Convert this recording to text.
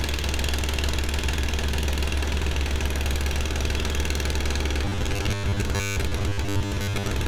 (no speech)